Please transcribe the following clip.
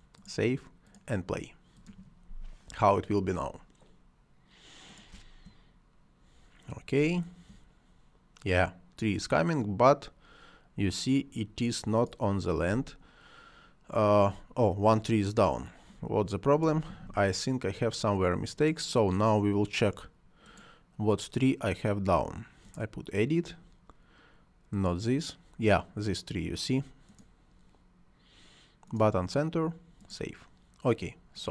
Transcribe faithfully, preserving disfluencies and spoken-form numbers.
Save and play. How it will be now. Okay. Yeah, tree is coming, but you see it is not on the land. Uh, oh, one tree is down. What's the problem? I think I have somewhere mistakes. So now we will check what tree I have down. I put edit. Not this. Yeah, this tree you see. Button center. Save. Okay, so